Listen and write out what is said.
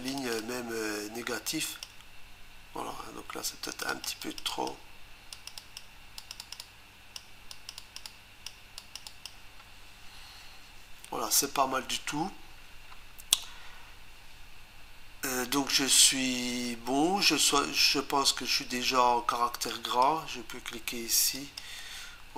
ligne même négatif. Voilà, donc là c'est peut-être un petit peu trop. Voilà, c'est pas mal du tout. Donc je suis bon, je pense que je suis déjà en caractère gras. Je peux cliquer ici.